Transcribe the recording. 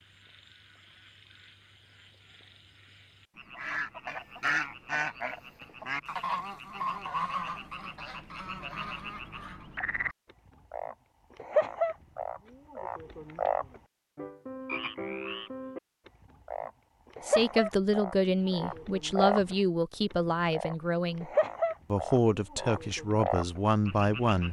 Sake of the little good in me, which love of you will keep alive and growing. A horde of Turkish robbers, one by one,